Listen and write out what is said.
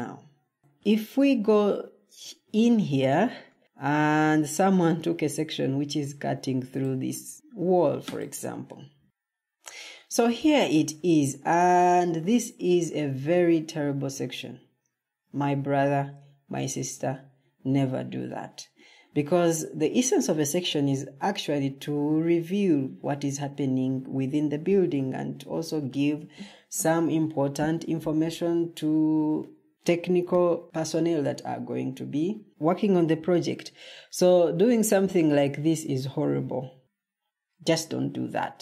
Now, if we go in here and someone took a section which is cutting through this wall, for example. So here it is, and this is a very terrible section. My brother, my sister, never do that. Because the essence of a section is actually to reveal what is happening within the building and also give some important information to technical personnel that are going to be working on the project. So doing something like this is horrible. Just don't do that.